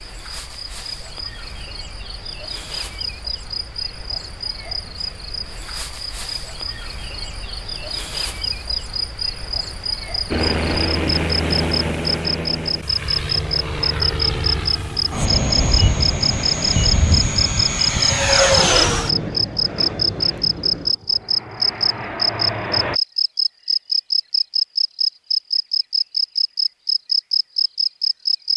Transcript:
(no speech)